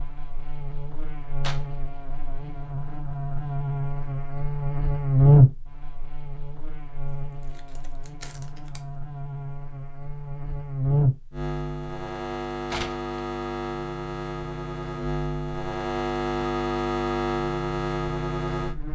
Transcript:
(no speech)